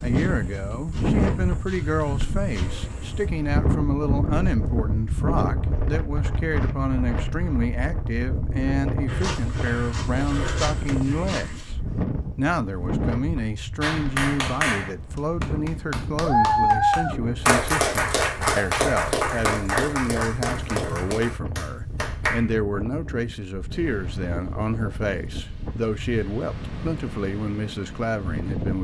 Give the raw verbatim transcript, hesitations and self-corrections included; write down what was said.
A year ago, she had been a pretty girl's face, sticking out from a little unimportant frock that was carried upon an extremely active and efficient pair of brown stocking legs. Now there was coming a strange new body that flowed beneath her clothes with a sensuous insistence, herself having driven the old housekeeper away from her, and there were no traces of tears then on her face, though she had wept plentifully when Missus Clavering had been